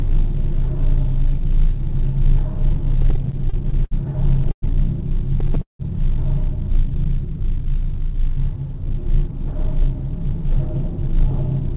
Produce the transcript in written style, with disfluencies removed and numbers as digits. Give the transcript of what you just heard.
(no speech)